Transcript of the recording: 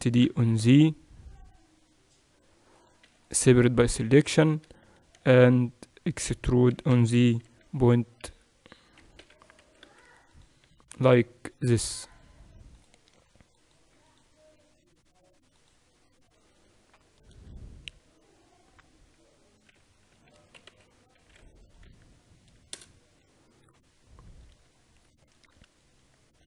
td on z separate by selection and extrude on the point like this.